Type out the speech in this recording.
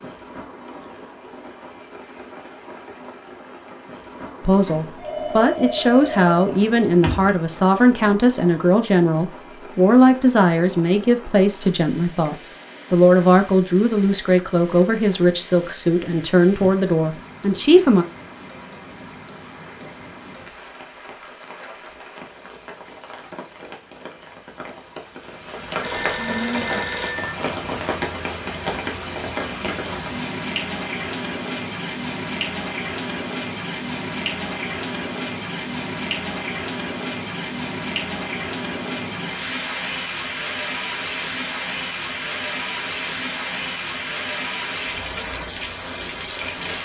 proposal. But it shows how, even in the heart of a sovereign countess and a girl general, warlike desires may give place to gentler thoughts. The Lord of Arkle drew the loose grey cloak over his rich silk suit and turned toward the door. And chief among